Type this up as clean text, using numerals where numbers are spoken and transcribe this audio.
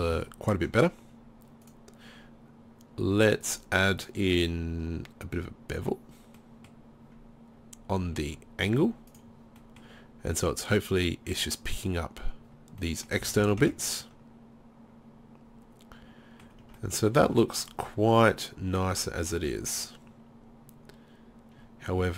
quite a bit better. Let's add in a bit of a bevel on the angle, and so it's hopefully it's just picking up these external bits, and so that looks quite nice as it is. However,